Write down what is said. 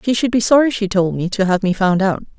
He should be sorry she told me to have me found out.